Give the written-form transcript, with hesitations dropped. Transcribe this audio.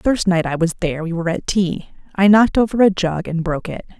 First night I was there, we were at tea. I knocked over a jug and broke it.